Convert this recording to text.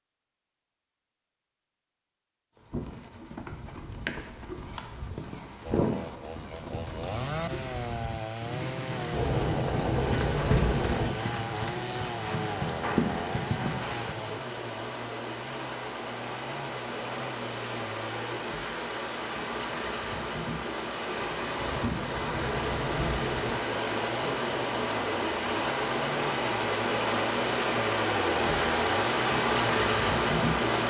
(no speech)